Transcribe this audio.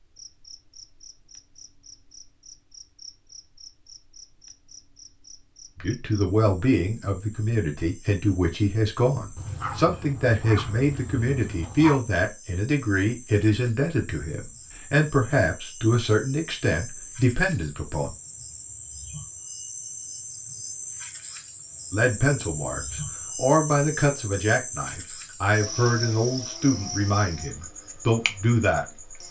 due to the well-being of the community into which he has gone, something that has made the community feel that, in a degree, it is indebted to him, and perhaps, to a certain extent, dependent upon. Lead pencil marks, or by the cuts of a jackknife, I have heard an old student remind him, "Don't do that."